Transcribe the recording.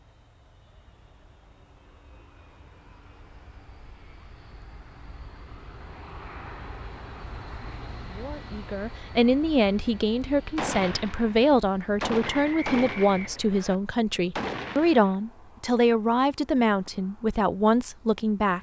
More eager, and in the end he gained her consent and prevailed on her to return with him at once to his own country. They hurried on till they arrived at the mountain without once looking back.